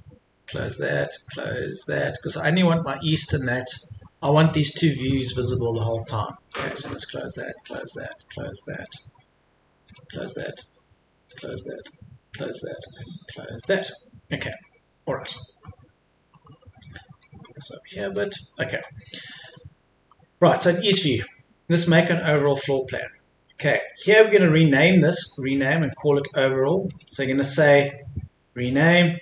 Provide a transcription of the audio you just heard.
close that, because I only want my east and that. I want these two views visible the whole time. Okay, so let's close that, close that, close that, close that, close that, close that, and close that. Okay, all right. Put this up here a bit. Okay. Right, so an east view. Let's make an overall floor plan. Okay, here we're going to rename this, and call it overall. So you're going to say rename